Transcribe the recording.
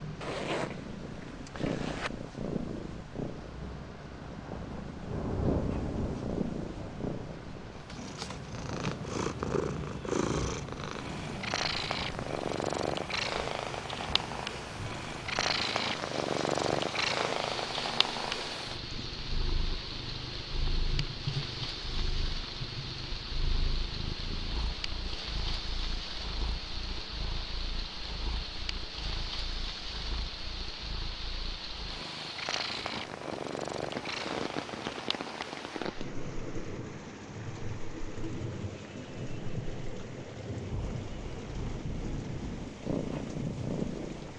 (no speech)